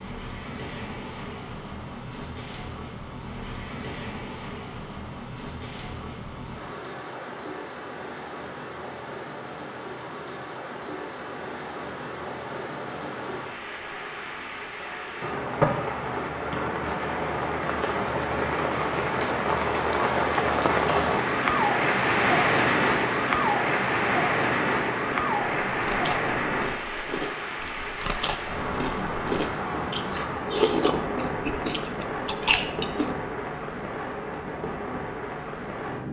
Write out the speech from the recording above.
(no speech)